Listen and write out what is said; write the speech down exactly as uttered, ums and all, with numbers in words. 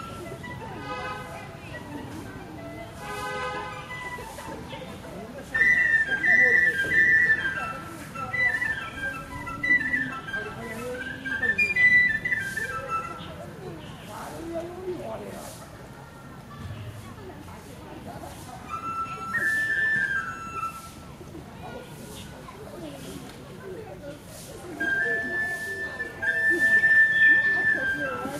(no speech)